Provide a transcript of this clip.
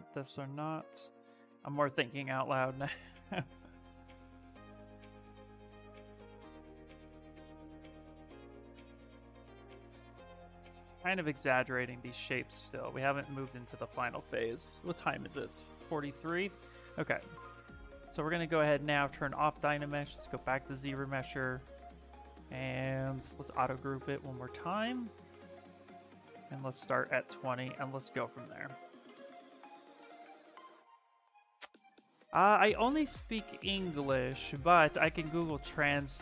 this or not. I'm more thinking out loud now. Kind of exaggerating these shapes still. We haven't moved into the final phase. What time is this? 43? Okay. So we're going to go ahead now, turn off Dynamesh. Let's go back to ZRemesher. And let's auto group it one more time. And let's start at 20 and let's go from there. I only speak English, but I can Google Translate.